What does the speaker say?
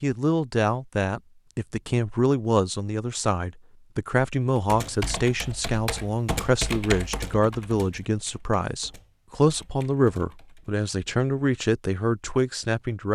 He had little doubt that, if the camp really was on the other side, the crafty Mohawks had stationed scouts along the crest of the ridge to guard the village against surprise, close upon the river. But as they turned to reach it, they heard twigs snapping directly